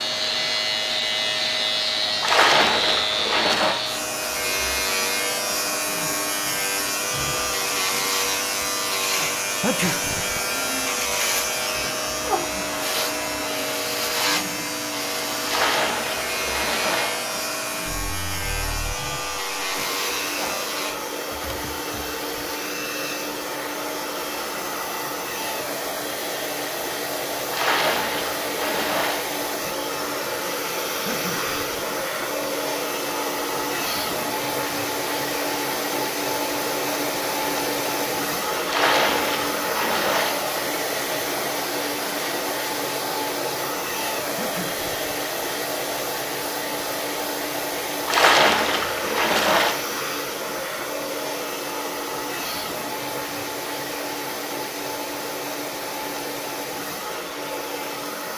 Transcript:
(no speech)